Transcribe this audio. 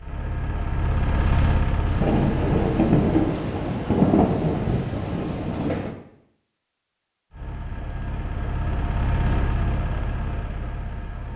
(no speech)